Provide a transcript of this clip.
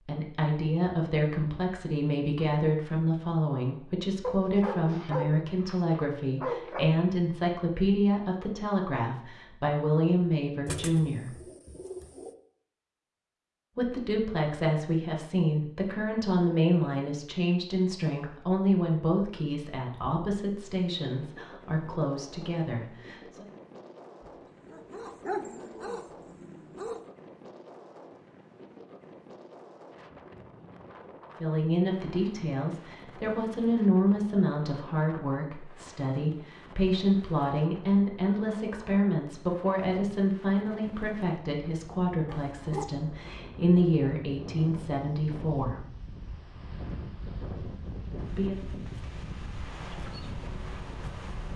An idea of their complexity may be gathered from the following, which is quoted from American Telegraphy and Encyclopedia of the Telegraph by William Mavor, Jr. With the duplex, as we have seen, the current on the main line is changed in strength only when both keys at opposite stations are close together. Filling in of the details, there was an enormous amount of hard work, study, patient plotting, and endless experiments before Edison finally perfected his quadruplex system in the year 1874.